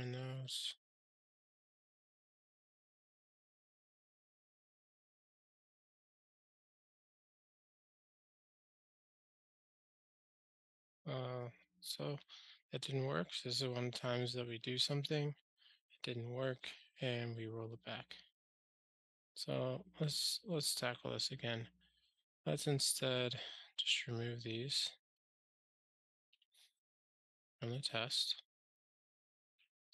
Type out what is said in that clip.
nose. So that didn't work. This is one of the times that we do something, it didn't work, and we roll it back. So let's tackle this again. Let's instead just remove these from the test.